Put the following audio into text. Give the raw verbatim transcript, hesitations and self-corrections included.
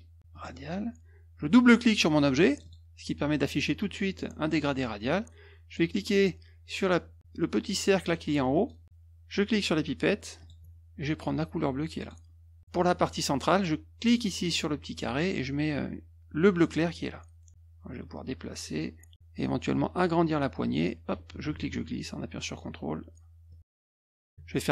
radial. Je double-clique sur mon objet, ce qui permet d'afficher tout de suite un dégradé radial. Je vais cliquer sur la, le petit cercle là qui est en haut. Je clique sur la pipette, et je vais prendre la couleur bleue qui est là. Pour la partie centrale, je clique ici sur le petit carré, et je mets euh, le bleu clair qui est là. Je vais pouvoir déplacer, et éventuellement agrandir la poignée. Hop, je clique, je glisse en appuyant sur contrôle. Je vais faire